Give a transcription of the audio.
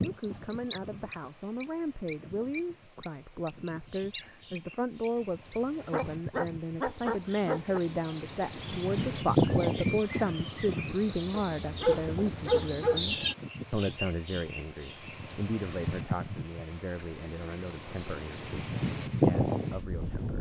Look who's coming out of the house on a rampage, will you? Cried Bluff Masters, as the front door was flung open and an excited man hurried down the steps toward the spot where the four chums stood breathing hard after their recent exertion. Tonette sounded very angry. Indeed, of late her talks with me had invariably ended on a note of temper in her speech. Yes, of real temper.